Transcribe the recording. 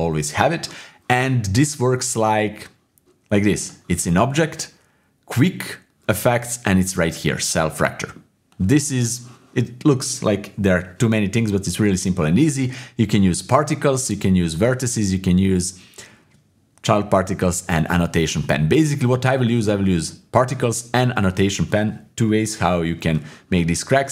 always have it. And this works like this. It's in object, quick effects, and it's right here, cell fracture. It looks like there are too many things, but it's really simple and easy. You can use particles, you can use vertices, you can use child particles and annotation pen. Basically what I will use particles and annotation pen, 2 ways how you can make these cracks.